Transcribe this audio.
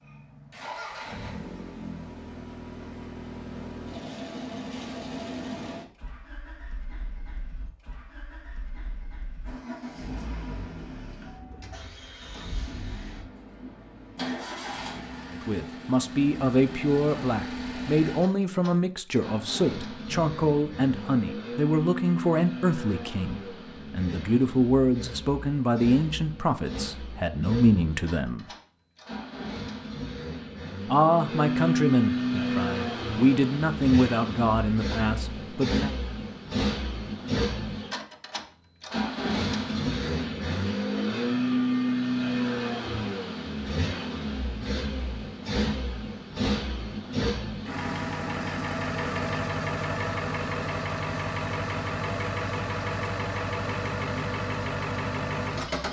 With must be of a pure black, made only from a mixture of soot, charcoal, and honey. They were looking for an earthly king, and the beautiful words spoken by the ancient prophets had no meaning to them. "Ah, my countrymen," he cried, "we did nothing without God in the past, but now..."